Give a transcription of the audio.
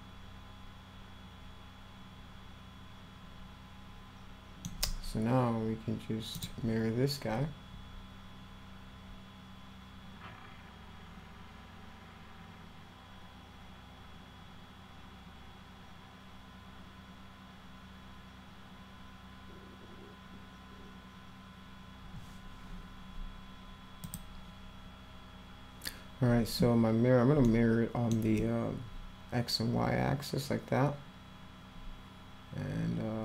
So now we can just mirror this guy. Alright, so my mirror, I'm going to mirror it on the X and Y axis like that. And